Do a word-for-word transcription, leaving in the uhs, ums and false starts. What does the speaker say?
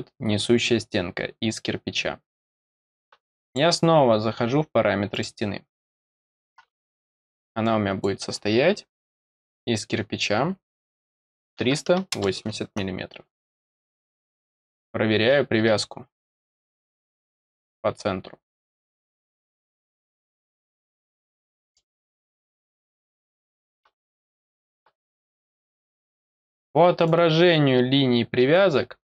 несущая стенка из кирпича. Я снова захожу в параметры стены. Она у меня будет состоять из кирпича триста восемьдесят миллиметров. Проверяю привязку по центру. По отображению линий привязок